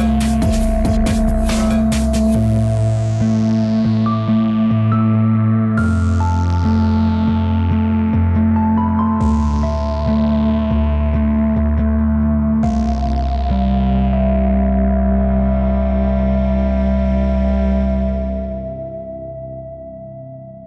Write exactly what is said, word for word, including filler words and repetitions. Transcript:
(no speech)